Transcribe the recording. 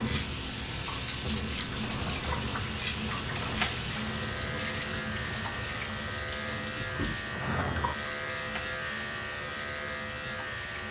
(no speech)